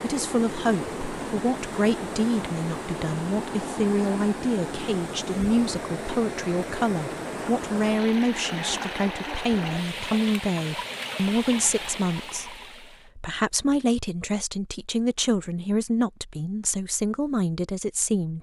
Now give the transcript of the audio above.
It is full of hope, for what great deed may not be done, what ethereal idea caged in musical poetry or colour, what rare emotion struck out of pain in the coming day, more than 6 months. Perhaps my late interest in teaching the children here has not been so single-minded as it seemed.